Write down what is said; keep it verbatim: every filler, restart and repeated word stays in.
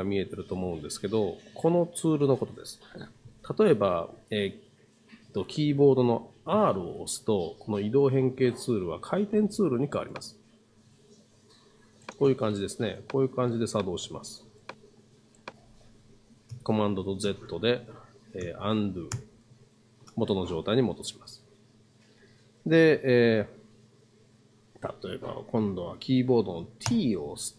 見えてると思うんですけど、このツールのことです。例えば、えー、とキーボードの アール を押すと、この移動変形ツールは回転ツールに変わります。こういう感じですね。こういう感じで作動します。コマンドと Z で、えー、undo、元の状態に戻します。で、えー、例えば今度はキーボードの T を押す